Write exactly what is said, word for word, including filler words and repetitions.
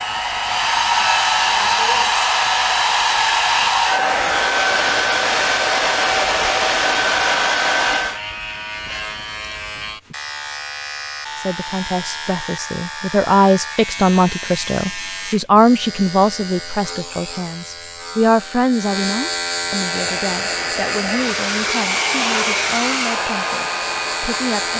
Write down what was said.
said the Countess breathlessly, with her eyes fixed on Monte Cristo, whose arm she convulsively pressed with both hands. "We are friends, are we not?" And the other day, that when he was only ten, he made his own lead pencil, picking up